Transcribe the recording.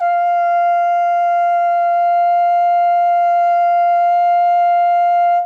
(no speech)